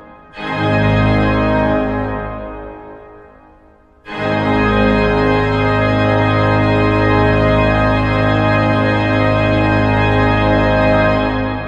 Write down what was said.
(no speech)